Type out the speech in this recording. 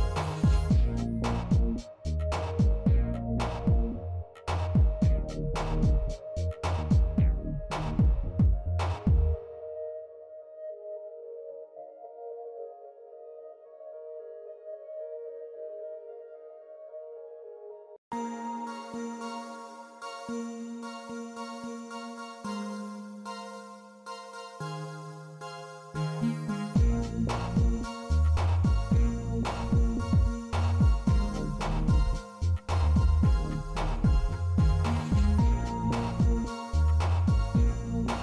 (no speech)